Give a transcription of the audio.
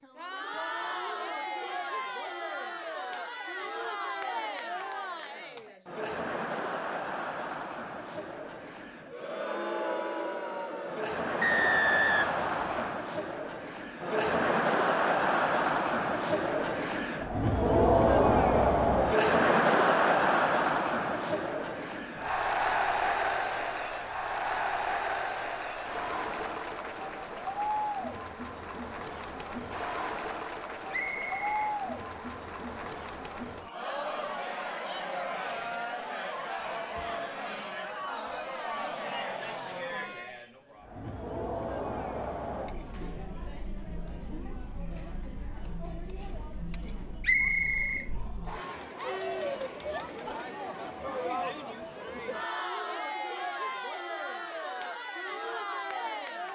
(no speech)